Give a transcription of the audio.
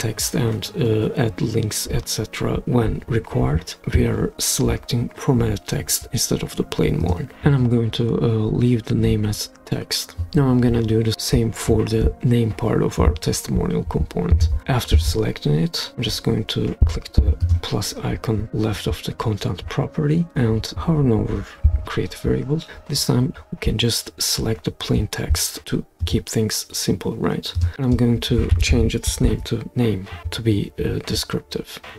text and add links, etc. when required. We are selecting formatted text instead of the plain one, and I'm going to leave the name as text. Now I'm gonna do the same for the name part of our testimonial component. After selecting it, I'm just going to click the plus icon left of the content property and hover over create variable. This time we can just select the plain text to keep things simple, right? And I'm going to change its name to be descriptive.